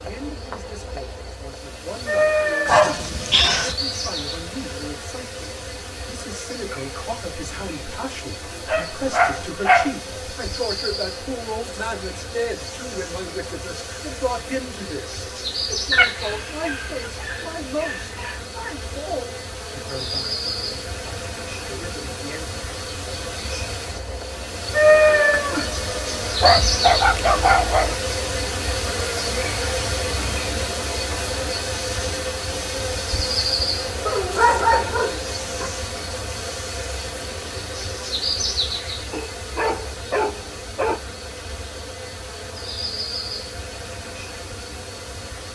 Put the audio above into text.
Caught up his hand passion and pressed it to her cheek. I tortured that poor old man that's dead too in my wickedness and brought him to this. It's my fault, my fault, my most, my fault. She turned back. She risen at the end.